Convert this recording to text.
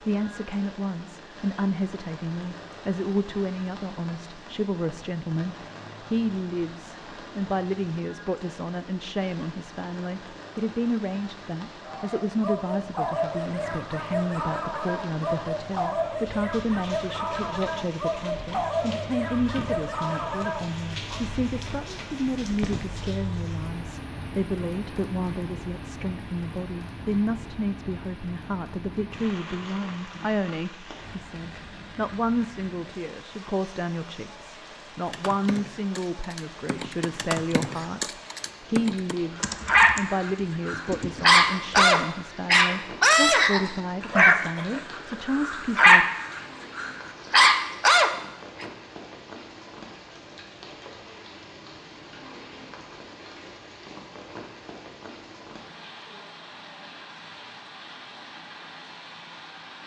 The answer came at once, and unhesitatingly, as it would to any other honest, chivalrous gentleman. He lives, and by living he has brought dishonour and shame on his family. It had been arranged that, as it was not advisable to have the inspector hanging about the courtyard of the hotel, the clerk or the manager should keep watch over the Countess and detain any visitors who might call upon her. You see, the Scots did not admit of despairing their lives. They believed that while there was yet strength in the body, there must needs be hope in the heart that the victory would be won. Ione, he said, not one single tear should course down your cheeks. Not one single pang of grief should assail your heart. He lives, and by living he has brought dishonour and shame on his family. Thus fortified and decided, Sir Charles took his way.